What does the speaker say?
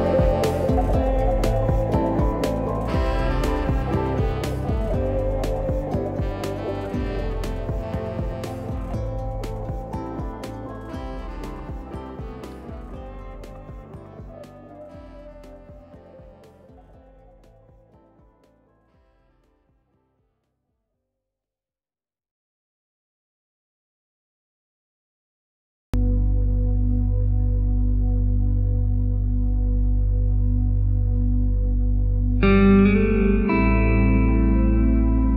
(no speech)